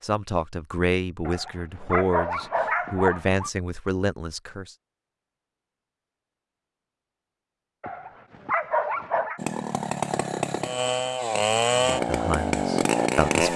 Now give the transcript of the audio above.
Some talked of grey, bewhiskered hordes who were advancing with relentless curses. The Huns felt this